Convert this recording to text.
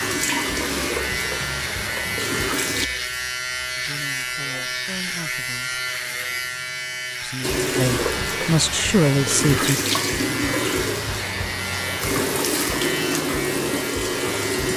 They must surely suit you.